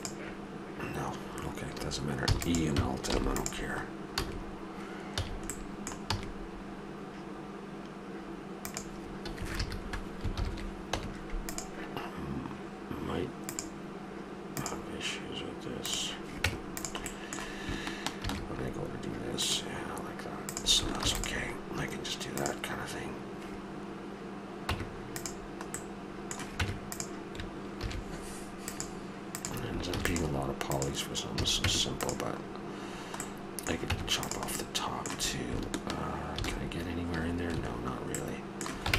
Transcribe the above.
No, okay, doesn't matter. E and Alt, I don't care. Might have issues with this. But I go to do this, yeah, like that. So that's okay. I can just do that kind of thing. A lot of polys for something so simple, but I could chop off the top too. Can I get anywhere in there? No, not really.